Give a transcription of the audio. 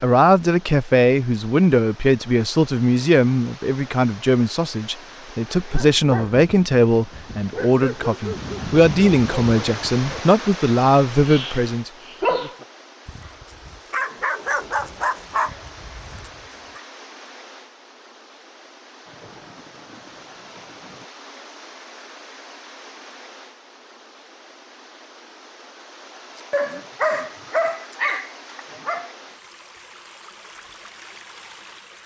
Arrived at a cafe whose window appeared to be a sort of museum of every kind of German sausage, they took possession of a vacant table and ordered coffee. We are dealing, Comrade Jackson, not with the live, vivid present.